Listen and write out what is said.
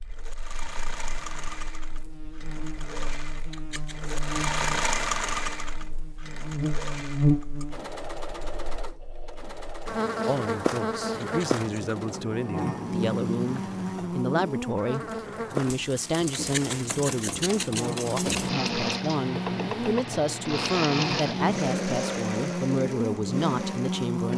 Following Phillips increasing his resemblance to an Indian. The Yellow Room. In the laboratory, when Monsieur Stangerson and his daughter return from their walk at 1:30 permits us to affirm that at 1:30 the murderer was not in the chamber